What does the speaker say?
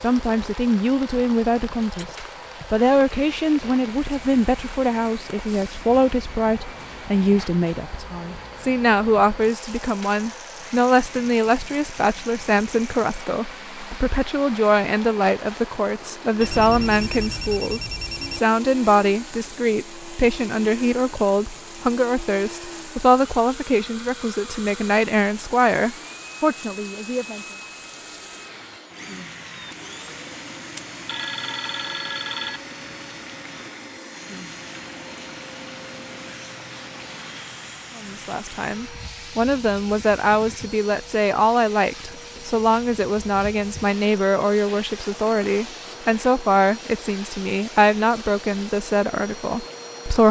Sometimes the thing yielded to him without a contest, but there were occasions when it would have been better for the house if he had swallowed his pride and used a made-up tie. See now who offers to become one. No less than the illustrious bachelor Samson Carrasco, the perpetual joy and delight of the courts of the Salamancan schools. Sound in body, discreet, patient under heat or cold, hunger or thirst, with all the qualifications requisite to make a knight-errant squire. Fortunately, as we have mentioned. Last time. One of them was that I was to be let say all I liked, so long as it was not against my neighbour or your worship's authority, and so far, it seems to me, I have not broken the said article.